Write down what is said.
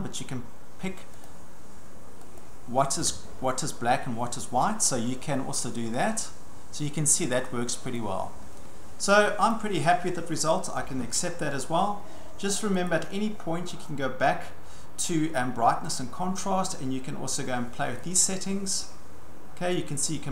but you can pick what is black and what is white, so you can also do that. So you can see that works pretty well. So I'm pretty happy with the result. I can accept that as well. Just remember, at any point you can go back to brightness and contrast, and you can also go and play with these settings. Okay, you can see you can